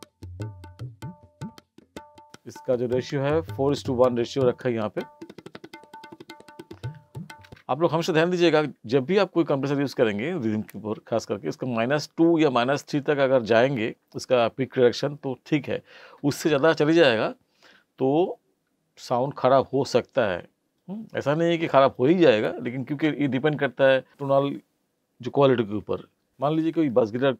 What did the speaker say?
इसका जो रेशियो है 4:1 रेशियो रखा है यहाँ पे। आप लोग हमेशा ध्यान दीजिएगा, जब भी आप कोई कंप्रेसर यूज़ करेंगे रिदम के ऊपर खास करके, इसका -2 या -3 तक अगर जाएंगे इसका पिक रिडक्शन तो ठीक है, उससे ज़्यादा चली जाएगा तो साउंड ख़राब हो सकता है। ऐसा नहीं है कि ख़राब हो ही जाएगा, लेकिन क्योंकि ये डिपेंड करता है टोनल जो क्वालिटी के ऊपर। मान लीजिए कोई बास गिटार